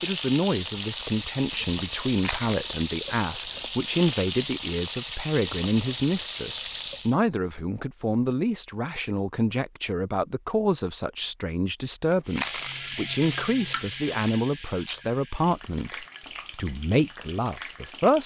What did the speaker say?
It was the noise of this contention between Pallet and the ass which invaded the ears of Peregrine and his mistress, neither of whom could form the least rational conjecture about the cause of such strange disturbance, which increased as the animal approached their apartment. To make love the first